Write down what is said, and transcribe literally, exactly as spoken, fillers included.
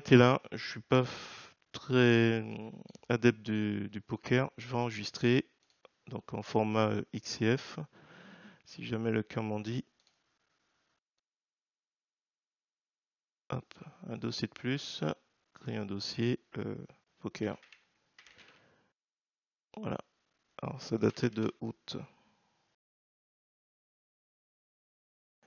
Et là, je suis pas très adepte du, du poker. Je vais enregistrer donc en format X C F. Si jamais le cœur m'en dit. Hop, un dossier de plus. Créer un dossier euh, poker. Voilà. Alors ça datait de août.